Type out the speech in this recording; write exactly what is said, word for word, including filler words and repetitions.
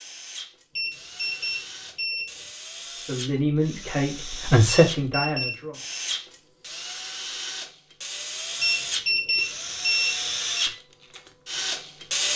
The liniment cake and setting Diana dry.